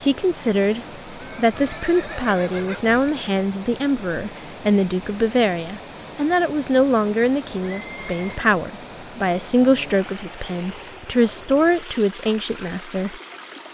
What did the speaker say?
He considered that this principality was now in the hands of the Emperor and the Duke of Bavaria, and that it was no longer in the King of Spain's power, by a single stroke of his pen, to restore it to its ancient master.